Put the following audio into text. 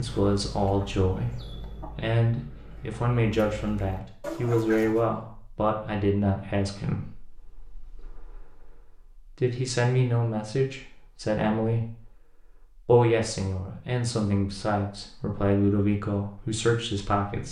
This was all joy, and if one may judge from that, he was very well, but I did not ask him. "Did he send me no message?" said Emily. "Oh yes, Signora, and something besides," replied Ludovico, who searched his pockets